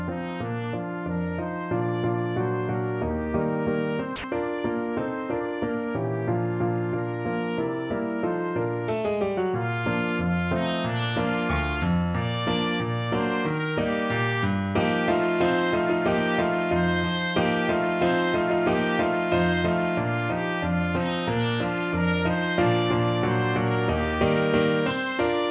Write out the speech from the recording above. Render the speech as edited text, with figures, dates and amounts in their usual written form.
(no speech)